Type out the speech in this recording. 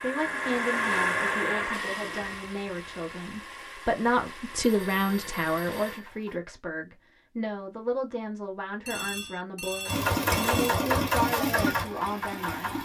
They went hand in hand as the old people had done when they were children, but not to the Round Tower or to Friedrichsburg. No, the little damsel wound her arms round the boy, and they flew far away through all Denmark.